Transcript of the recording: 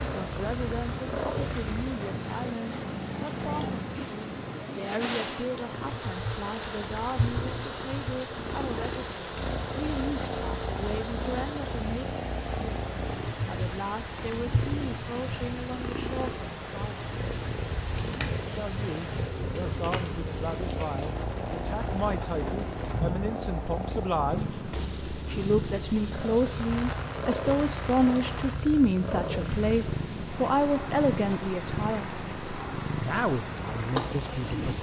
residence was opposite Media silent, not far from the sea. There he had built a hut and planted a garden with potatoes and other vegetables. 3 weeks passed away before any of the natives appeared, but at last they were seen approaching along the shore from the south. "Shall you, thus armed with dagger tried, attack my title, eminence, and pomp sublime?" She looked at me closely, as though astonished to see me in such a place, for I was elegantly attired. "Thou, I make this beautiful